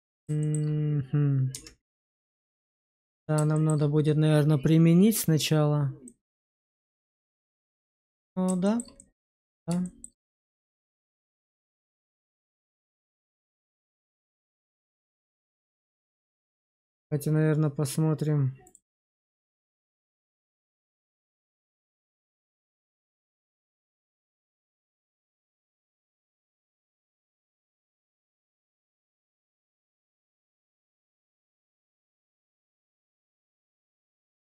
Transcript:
Да, нам надо будет, наверное, применить сначала. Ну, да. Да. Давайте, наверное, посмотрим.